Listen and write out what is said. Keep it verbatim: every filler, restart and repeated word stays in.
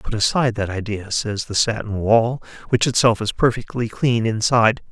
Put aside that idea, says the satin wall, which itself is perfectly clean inside.